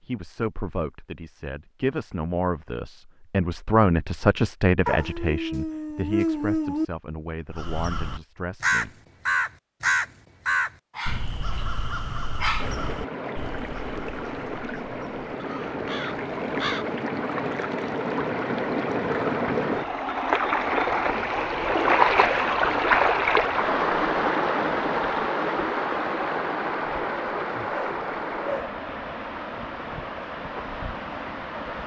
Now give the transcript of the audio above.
He was so provoked that he said, "Give us no more of this," and was thrown into such a state of agitation that he expressed himself in a way that alarmed and distressed me.